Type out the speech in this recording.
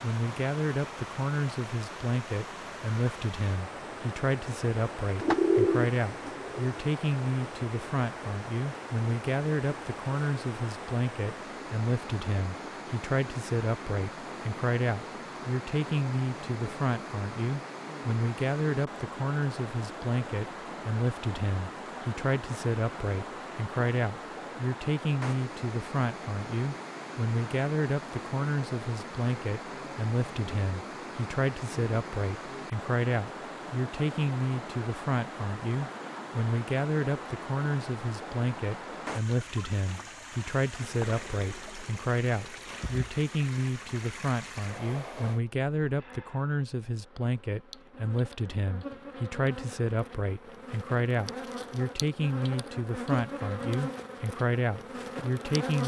When they gathered up the corners of his blanket and lifted him, he tried to sit upright and cried out, "You're taking me to the front, aren't you?" When they gathered up the corners of his blanket and lifted him, he tried to sit upright and cried out, "You're taking me to the front, aren't you?" When we gathered up the corners of his blanket and lifted him, he tried to sit upright and cried out, "You're taking me to the front, aren't you?" When we gathered up the corners of his blanket and lifted him, he tried to sit upright and cried out, "You're taking me to the front, aren't you?" When we gathered up the corners of his blanket and lifted him, he tried to sit upright and cried out, "You're taking me to the front, aren't you?" When we gathered up the corners of his blanket and lifted him, he tried to sit upright and cried out, "You're taking me to the front, aren't you?" And cried out, "You're taking